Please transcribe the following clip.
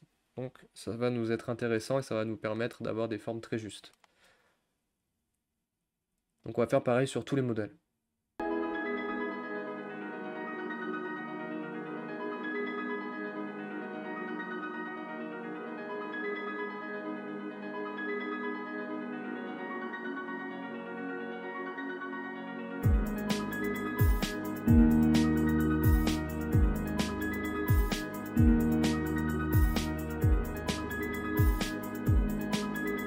Donc ça va nous être intéressant et ça va nous permettre d'avoir des formes très justes. Donc on va faire pareil sur tous les modèles.